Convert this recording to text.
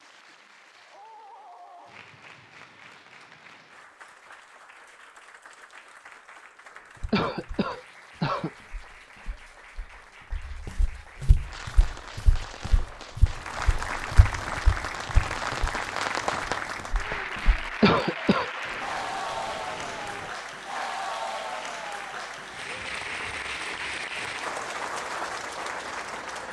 (no speech)